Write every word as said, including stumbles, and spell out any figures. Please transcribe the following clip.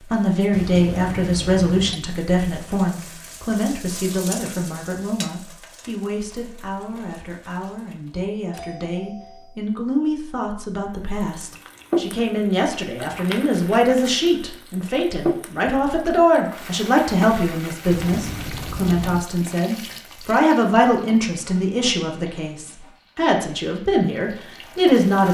On the very day after this resolution took a definite form, Clement received a letter from Margaret Wilmot. He wasted hour after hour and day after day in gloomy thoughts about the past. She came in yesterday afternoon as white as a sheet and fainted right off at the door. I should like to help you in this business, Clement Austin said, for I have a vital interest in the issue of the case. And since you have been here, it is not